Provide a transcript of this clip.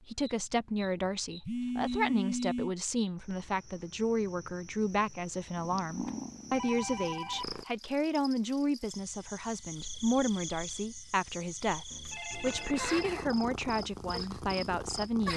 He took a step nearer Darcy. A threatening step, it would seem, from the fact that the jewelry worker drew back as if in alarm. 5 years of age, had carried on the jewelry business of her husband, Mortimer Darcy, after his death, which preceded her more tragic one by about 7 years.